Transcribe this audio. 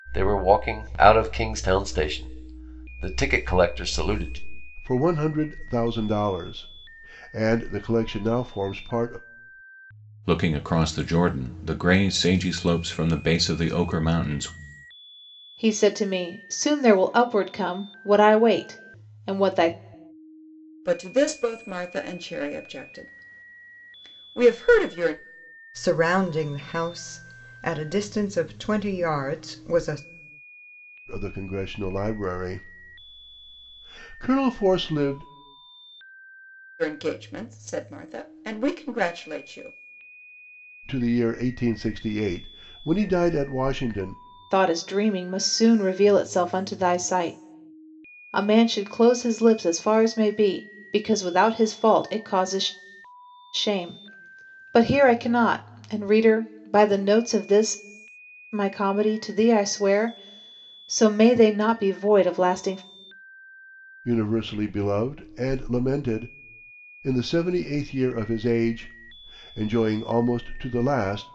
They were walking out of Kingstown station. The ticket collector saluted for $100,000, and the collection now forms part of... Looking across the Jordan, the gray, sagey slopes from the base of the Ochre Mountains, he said to me, "Soon there will upward come what I wait, and what thy..." But to this both Martha and Cherry objected. "We have heard of your..." Surrounding the house, at a distance of 20 yards, was a... of the Congressional Library. Colonel Force lived... "Your engagements," said Martha, "and we congratulate you." To the year 1868, when he died at Washington. Thought as dreaming must soon reveal itself unto thy sight. A man should close his lips as far as may be, because without his fault it causes shame. But here I cannot, and reader, by the notes of this my comedy, to thee I swear, so may they not be void of lasting... Universally beloved and lamented, in the 78th year of his age, enjoying almost to the last